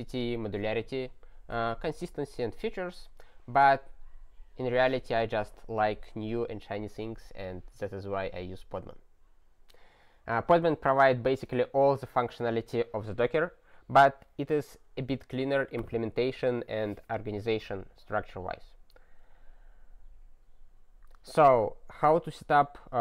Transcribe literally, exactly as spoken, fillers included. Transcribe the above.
modularity, uh, consistency and features, but in reality I just like new and shiny things, and that is why I use Podman. Uh, Podman provides basically all the functionality of the Docker, but it is a bit cleaner implementation and organization structure-wise. So, how to set up uh,